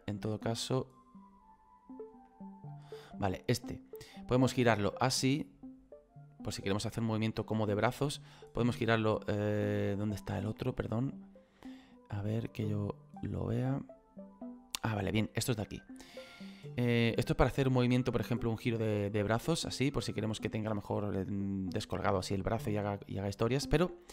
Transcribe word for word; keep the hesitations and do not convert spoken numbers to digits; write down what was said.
En todo caso... Vale, este. Podemos girarlo así. Por si queremos hacer un movimiento como de brazos. Podemos girarlo... Eh, ¿Dónde está el otro? Perdón. A ver, que yo lo vea. Ah, vale, bien. Esto es de aquí. Eh, esto es para hacer un movimiento, por ejemplo, un giro de, de brazos, así, por si queremos que tenga a lo mejor descolgado así el brazo y haga, y haga historias. Pero